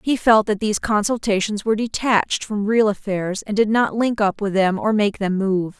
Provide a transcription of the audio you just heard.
He felt that these consultations were detached from real affairs and did not link up with them or make them move.